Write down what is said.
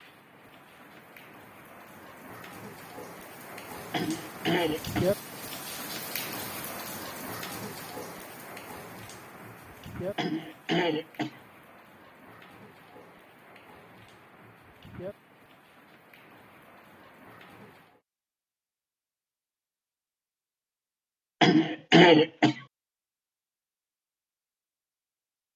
Yep. Yep. Yep.